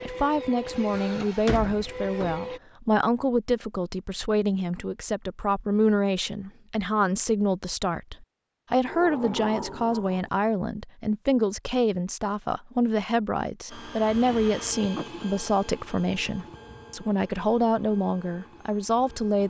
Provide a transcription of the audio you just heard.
At 5 next morning we bade our host farewell, my uncle with difficulty persuading him to accept a proper remuneration, and Hans signalled the start. I had heard of the Giant's Causeway in Ireland, and Fingal's Cave in Staffa, one of the Hebrides, but I had never yet seen a basaltic formation. So when I could hold out no longer, I resolved to lay